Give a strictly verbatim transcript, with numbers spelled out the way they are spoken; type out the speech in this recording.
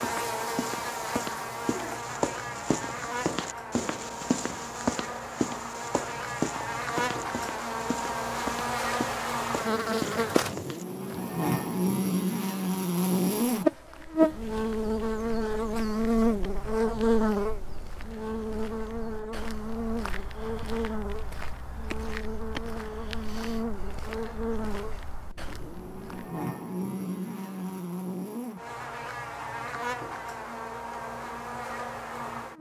(no speech)